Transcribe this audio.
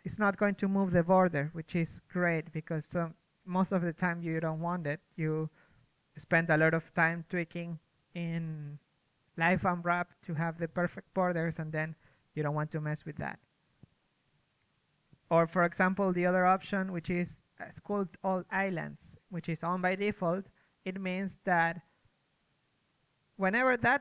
it's not going to move the border, which is great because most of the time you don't want it. You spend a lot of time tweaking in Live Unwrap to have the perfect borders, and then you don't want to mess with that. Or for example, the other option, which is sculpt all islands, which is on by default. It means that whenever that